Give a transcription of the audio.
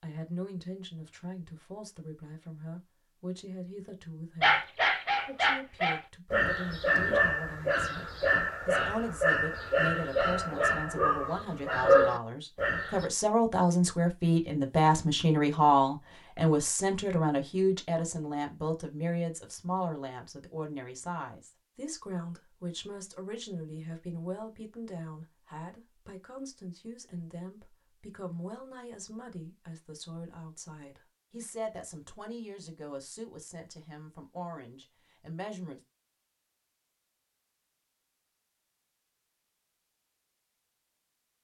I had no intention of trying to force the reply from her, which she had hitherto withheld, but she appeared to put it in the detail what I had said. His art exhibit, made at a personal expense of over $100,000, covered several thousand square feet in the vast machinery hall, and was centered around a huge Edison lamp built of myriads of smaller lamps of ordinary size. This ground, which must originally have been well beaten down, had, by constant use and damp, become well-nigh as muddy as the soil outside. He said that some 20 years ago a suit was sent to him from Orange, and measurements